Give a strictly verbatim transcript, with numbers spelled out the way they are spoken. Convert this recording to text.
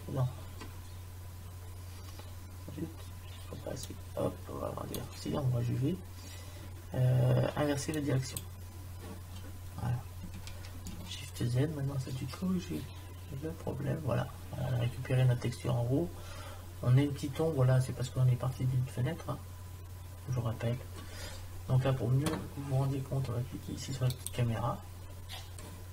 noh, ensuite on va passer, hop, on va agrandir ici, on va juger, euh, inverser la direction. Voilà. Shift Z, maintenant ça du coup j'ai le problème, voilà, on a récupéré notre texture en haut. On a une petite ombre là, c'est parce qu'on est parti d'une fenêtre, hein, je vous rappelle. Donc là, pour mieux vous vous rendez compte, on va cliquer ici sur la petite caméra.